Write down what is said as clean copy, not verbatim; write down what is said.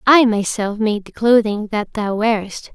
I myself made the clothing that thou wearest.